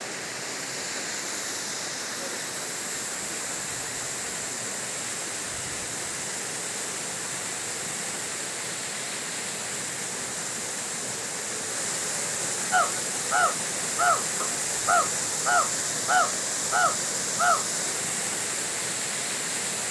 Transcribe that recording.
(no speech)